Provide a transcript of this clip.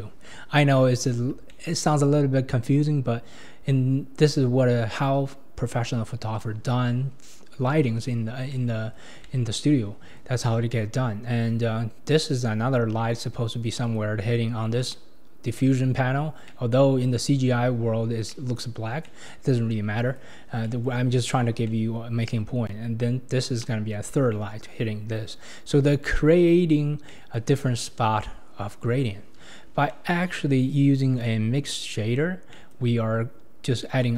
I know it sounds a little bit confusing, but this is how professional photographer done lightings in the studio. That's how it get done. And this is another light supposed to be somewhere hitting on this diffusion panel. Although in the CGI world it looks black, it doesn't really matter. I'm just trying to give you making a point. And then this is going to be a third light hitting this. So they're creating a different spot of gradient. By actually using a mixed shader, we are just adding